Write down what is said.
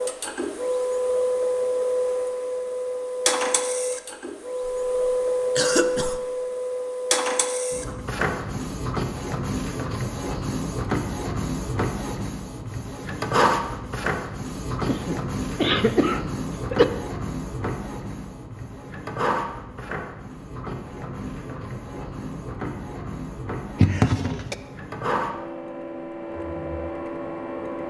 (no speech)